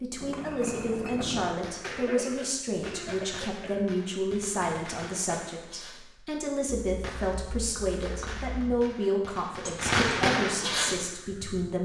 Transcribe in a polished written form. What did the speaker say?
Between Elizabeth and Charlotte there was a restraint which kept them mutually silent on the subject, and Elizabeth felt persuaded that no real confidence could ever subsist between them